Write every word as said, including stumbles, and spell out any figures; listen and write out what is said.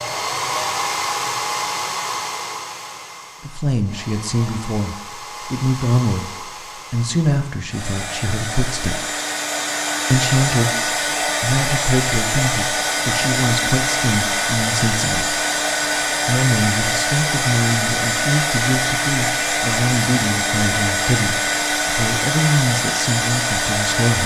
The flame she had seen before. It moved onward, and soon after she thought she heard a footstep. Enchanter now prepared to attack it, but she was quite still and insensible. Memory, with the strength of mind that refused to yield to grief, was only reading the cry of pity, for every means that seemed likely to restore her.